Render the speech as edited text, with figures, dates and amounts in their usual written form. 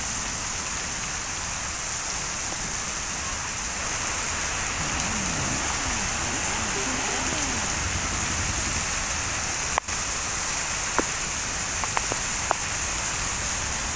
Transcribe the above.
(no speech)